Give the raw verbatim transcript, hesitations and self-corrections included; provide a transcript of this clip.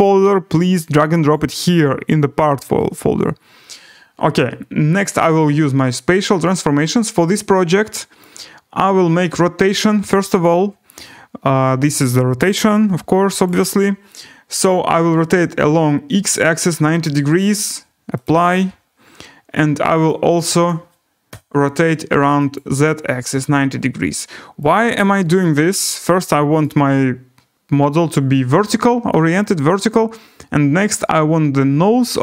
folder, please drag and drop it here in the part folder. Okay, next I will use my spatial transformations. For this project, I will make rotation first of all. Uh, this is the rotation, of course, obviously. So I will rotate along x-axis ninety degrees, apply, and I will also rotate around z-axis ninety degrees. Why am I doing this? First, I want my model to be vertical, oriented vertical, and next I want the nose